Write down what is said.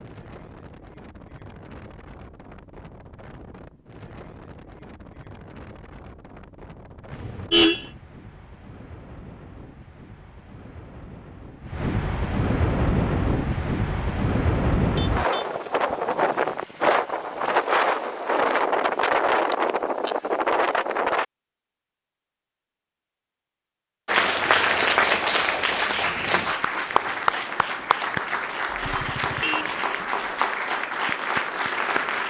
(no speech)